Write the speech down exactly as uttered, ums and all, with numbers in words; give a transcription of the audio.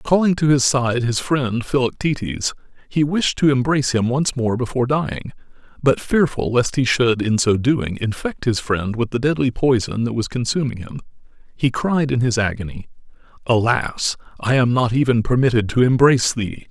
Calling to his side his friend Philoctetes, he wished to embrace him once more before dying, but fearful lest he should, in so doing, infect his friend with the deadly poison that was consuming him, he cried in his agony, "Alas, I am not even permitted to embrace thee!"